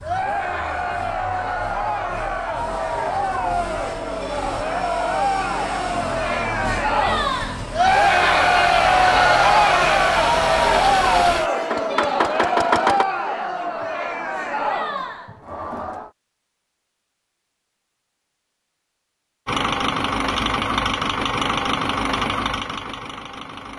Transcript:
(no speech)